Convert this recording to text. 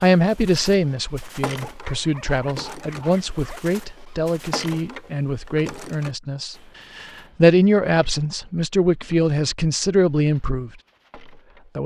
I am happy to say Miss Wickfield pursued Traddles, at once with great delicacy and with great earnestness, that in your absence Mr. Wickfield has considerably improved.